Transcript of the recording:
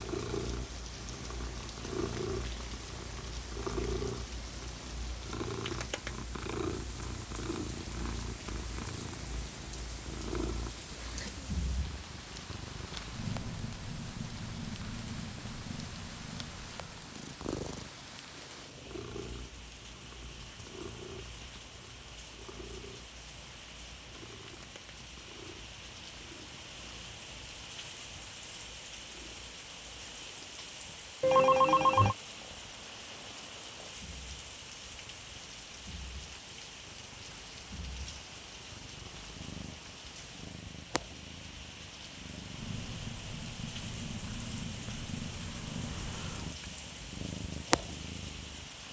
(no speech)